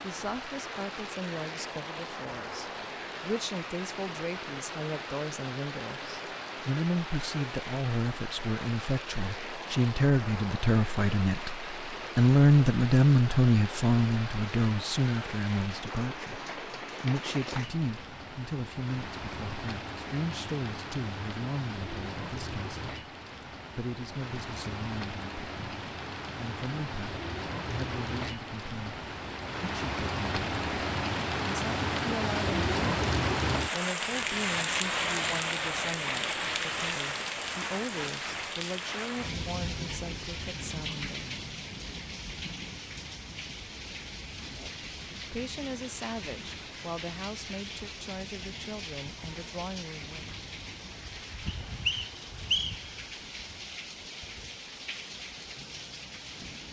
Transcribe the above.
The softest carpets and rugs cover the floors. Rich and tasteful draperies highlight doors and windows. When the monk perceived that all her efforts were ineffectual, she interrogated the terrified Annette, and learned that Madame Montoni had fallen into a doze soon after Emily's departure, in which she had continued until a few minutes before death. Strange stories, too, have long been told of this castle, but it is no business of mine to repeat them, and for my part, I have no reason to complain. What should you tell me? I sat with Fiola one evening, when her whole being seemed to be one with the sunlight, the color, the odors, the luxuriant warmth and scent that sat in there. Patient as a savage, while the housemaid took charge of the children and the drawing-room work.